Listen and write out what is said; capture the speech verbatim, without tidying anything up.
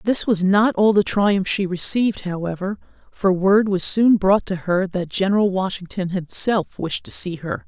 This was not all the triumph she received, however, for word was soon brought to her that General Washington himself wished to see her.